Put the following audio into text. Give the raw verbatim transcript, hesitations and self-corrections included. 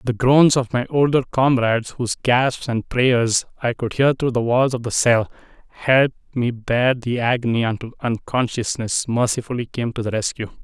The groans of my older comrades, whose gasps and prayers I could hear through the walls of the cell, helped me bear the agony until unconsciousness mercifully came to the rescue.